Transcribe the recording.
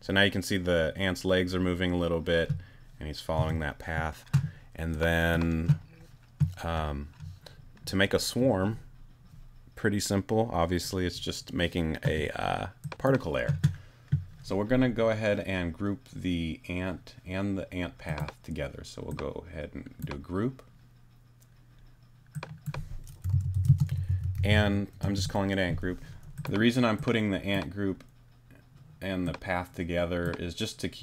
So now you can see the ant's legs are moving a little bit, and he's following that path. And then to make a swarm, pretty simple. Obviously, it's just making a particle layer. So we're going to go ahead and group the ant and the ant path together. So we'll go ahead and do a group. And I'm just calling it ant group. The reason I'm putting the ant group and the path together is just to keep